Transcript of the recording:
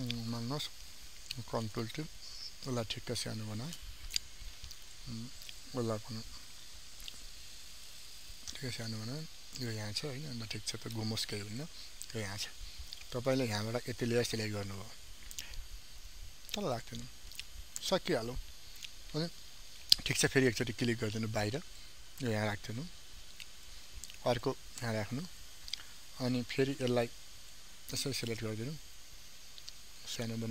Magnus control उसलाई ठिक्क स्याहार्नु भन उसलाई पनि ठिक्क स्याहार्नु भन यो यहाँ छ हैन अन्त ठिक छ त घुमोस् केही हुन्न यो यहाँ छ तपाईले यहाँबाट यति लेयर सिलेक्ट गर्नुभयो तर लाग्दैन सकिहाल्यो अनि ठिक छ फेरि एकचोटी क्लिक गर्दिनु बाहिर यो यहाँ राख्दिनु अर्को यहाँ राख्नु अनि फेरि यसलाई यसरी सिलेक्ट गर्दिनु सानो